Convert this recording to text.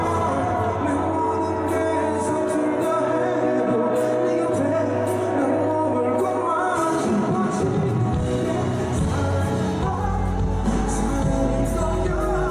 (no speech)